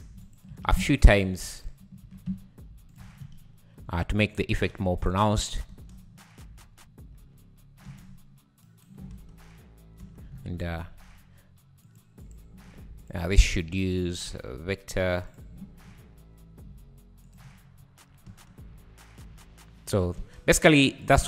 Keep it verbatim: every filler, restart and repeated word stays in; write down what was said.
a few times uh, to make the effect more pronounced. And uh, uh, this should use uh, vector. So basically that's